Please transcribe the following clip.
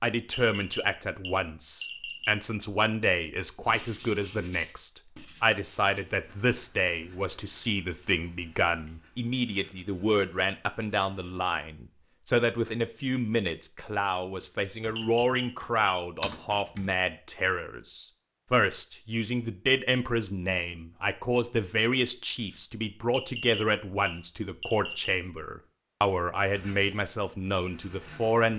I determined to act at once. And since one day is quite as good as the next, I decided that this day was to see the thing begun. Immediately the word ran up and down the line, so that within a few minutes Clow was facing a roaring crowd of half-mad terrors. First, using the dead Emperor's name, I caused the various chiefs to be brought together at once to the court chamber. I had made myself known to the fore and